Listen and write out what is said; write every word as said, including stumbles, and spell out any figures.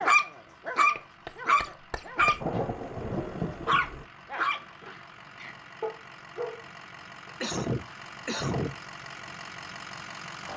(no speech)